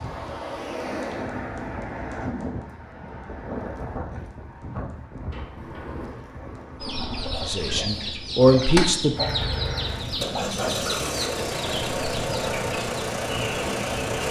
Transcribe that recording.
Or impeach the...